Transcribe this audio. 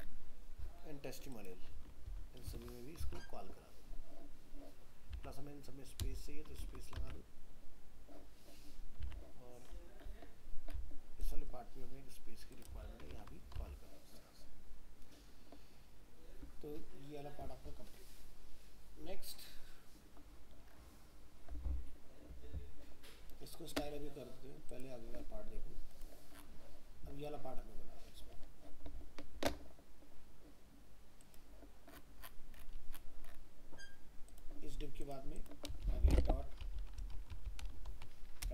And testimonial, इन सभी में भी इसको कॉल करा दो। प्लस हमें इन सब में स्पेस चाहिए तो स्पेस लगा दो, और इस वाले पार्ट में हमें एक स्पेस की रिक्वायरमेंट है, यहाँ भी कॉल करा दो इस तरह से। तो ये वाला पार्ट आपका कंप्लीट। नेक्स्ट इसको स्टाइल अभी कर देते हैं, पहले आगे का पार्ट देखो। अब ये वाला पार्ट हमें बनाना है इसमें। इस डिव के बाद में आगे डॉट